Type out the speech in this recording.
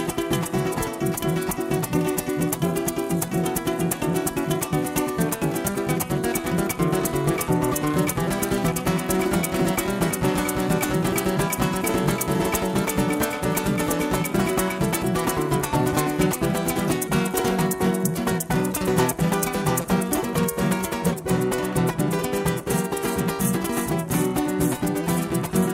(no speech)